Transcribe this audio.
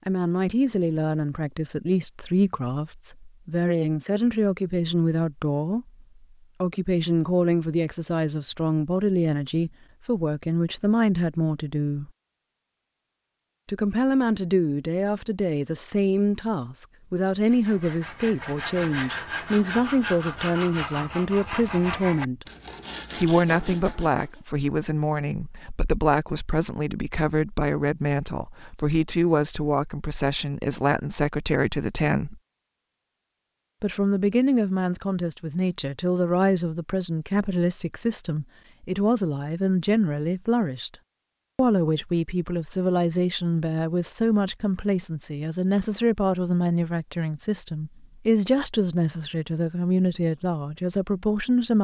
A man might easily learn and practice at least 3 crafts, varying sedentary occupation with outdoor, occupation calling for the exercise of strong bodily energy for work in which the mind had more to do. To compel a man to do day after day the same task without any hope of escape or change means nothing short of turning his life into a prison torment. He wore nothing but black, for he was in mourning, but the black was presently to be covered by a red mantle, for he too was to walk in procession as Latin secretary to the 10. But from the beginning of man's contest with nature till the rise of the present capitalistic system, it was alive and generally flourished. The squalor which we people of civilization bear with so much complacency as a necessary part of the manufacturing system is just as necessary to the community at large as a proportionate amount